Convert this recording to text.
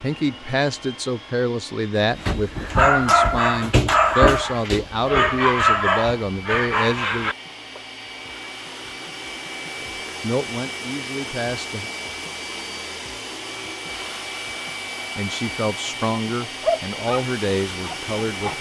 Pinky passed it so carelessly that, with the trailing spine, Bear saw the outer heels of the bug on the very edge of the... Milt went easily past it, and she felt stronger, and all her days were colored with